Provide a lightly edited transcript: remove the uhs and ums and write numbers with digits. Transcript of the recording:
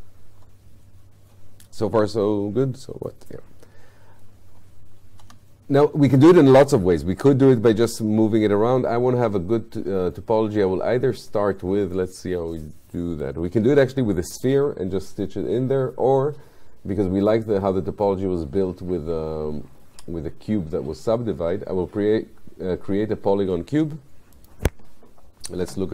So far, so good. So what? Yeah. Now, we can do it in lots of ways. We could do it by just moving it around. I want to have a good topology. I will either start with, let's see how we do that. We can do it actually with a sphere and just stitch it in there, or because we like how the topology was built with a cube that was subdivided, I will create a polygon cube. Let's look